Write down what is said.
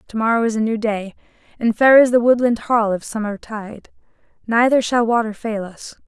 Tomorrow is a new day, and fair is the woodland hall of summer tide. Neither shall water fail us,